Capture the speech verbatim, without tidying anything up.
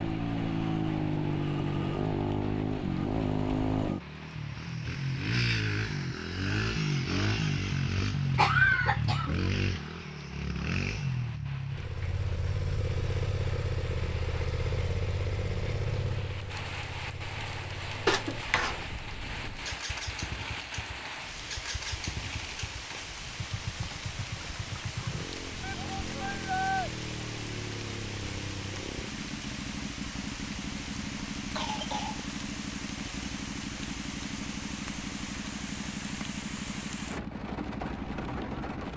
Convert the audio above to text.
(no speech)